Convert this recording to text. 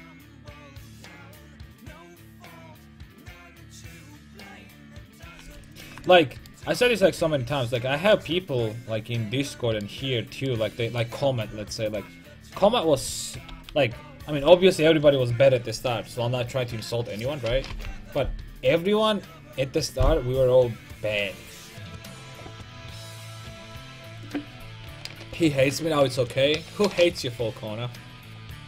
Like, I said this like so many times, like I have people like in Discord and here too, like they like comment, let's say, like comment was like, I mean obviously everybody was bad at the start, so I'm not trying to insult anyone, right? But everyone at the start, we were all bad. He hates me now, it's okay. Who hates you, Falcona?